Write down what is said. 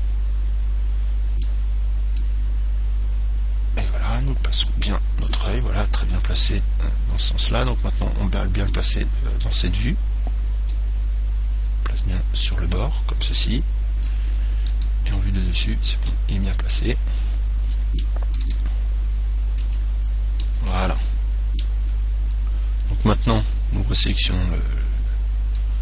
Et voilà, nous plaçons bien notre œil, voilà, très bien placé dans ce sens-là. Donc maintenant on va bien le placer dans cette vue. On place bien sur le bord, comme ceci. Et en vue de dessus, c'est bon, il est bien placé. Voilà. Donc maintenant, nous resélectionnons